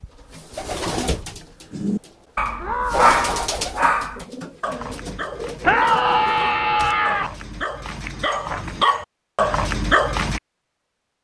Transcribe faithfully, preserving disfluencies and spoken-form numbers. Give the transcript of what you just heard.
(no speech)